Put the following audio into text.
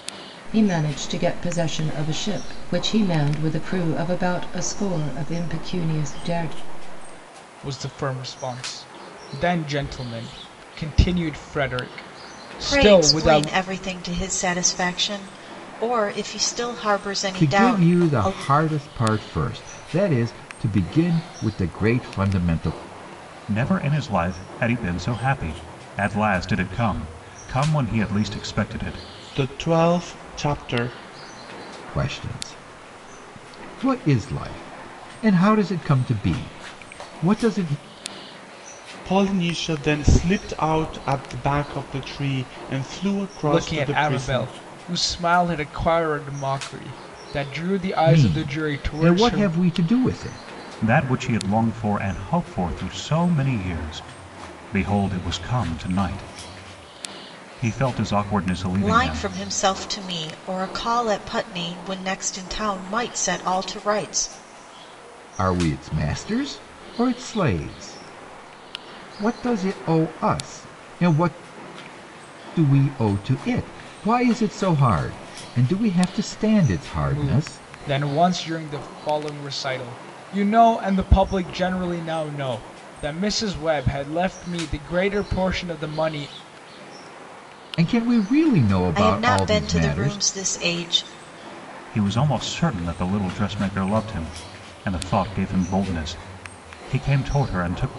He managed to get possession of a ship, which he manned with a crew of about a score of impecunious daredevils, was the firm response. Then, gentlemen, continued Frederick, still explain everything to his satisfaction, or if he still harbors any doubt... To give you the hardest part first, that is, to begin with the great fundamental... Never in his life had he been so happy. At last it had come when he had least expected it. The 12th chapter. Questions. What is life? And how does it come to be? What does it... Polynesia then slipped out at the back of the tree and flew across to the prison. Looking at Amabel, whose smile had acquired a mockery that drew the eyes of the jury towards her. And what have we to do with it? That which he had longed for and hoped for through so many years. Behold, it was come tonight. He felt his awkwardness leaving him. A line from himself to me, or a call at Putney when next in town might set all to rights. Are we its masters, or its slaves? What does it owe us, and what do we owe to it? Why is it so hard, and do we have to stand its hardness? Then once during the following recital, you know, and the public generally now know, that Mrs. Webb had left me the greater portion of the money. And can we really know about all these matters? I have not been to the rooms this age. He was almost certain that the little dressmaker loved him, and the thought gave him boldness. He came toward her and took